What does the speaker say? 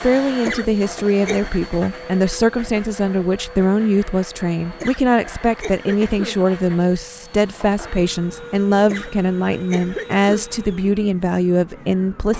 fairly into the history of their people and the circumstances under which their own youth was trained, we cannot expect that anything short of the most steadfast patience and love can enlighten them as to the beauty and value of implicit